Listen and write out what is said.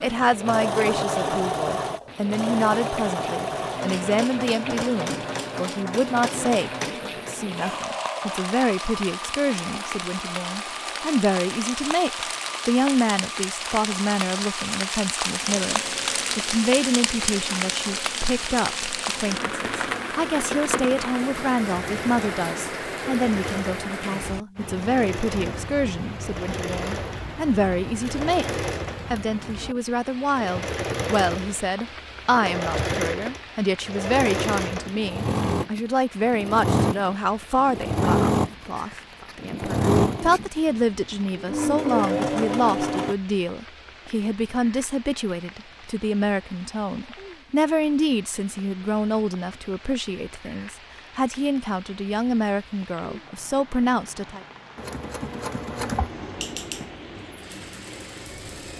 It has my gracious approval." And then he nodded pleasantly, and examined the empty loom, for he would not say, "See nothing." "It's a very pretty excursion," said Winterbourne, "and very easy to make." The young man, at least, thought his manner of looking an offence to Miss Miller. It conveyed an imputation that she picked up acquaintances. "I guess he'll stay at home with Randolph if Mother does, and then we can go to the castle." "It's a very pretty excursion," said Winterbourne, "and very easy to make." Evidently she was rather wild. "Well," he said, "I am not the courier, and yet she was very charming to me. I should like very much to know how far they have got off the cloth." The Emperor felt that he had lived at Geneva so long that he had lost a good deal. He had become dishabituated to the American tone. Never indeed, since he had grown old enough to appreciate things, had he encountered a young American girl of so pronounced a type.